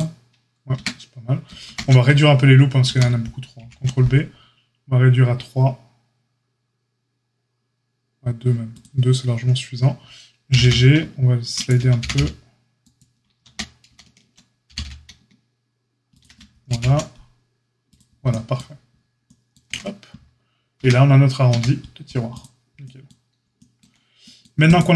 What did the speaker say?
Ouais, c'est pas mal. On va réduire un peu les loupes, hein, parce qu'il y en a beaucoup trop. CTRL B. On va réduire à 3. À 2 même. 2, c'est largement suffisant. GG, on va slider un peu. Voilà. Voilà, parfait. Hop. Et là, on a notre arrondi de tiroir. Nickel. Maintenant qu'on